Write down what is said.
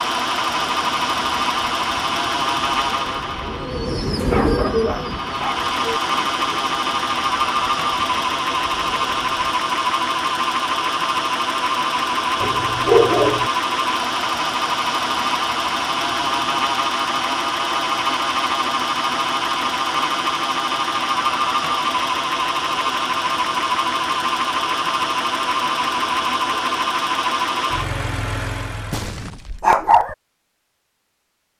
(no speech)